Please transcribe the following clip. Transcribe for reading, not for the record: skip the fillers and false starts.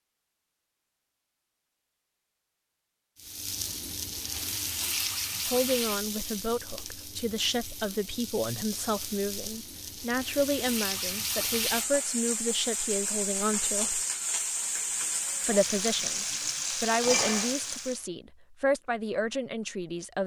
Holding on with a boat hook to the ship of the people and himself moving, naturally imagines that his efforts move the ship he is holding on to. For the physician, but I was induced to proceed, first by the urgent entreaties of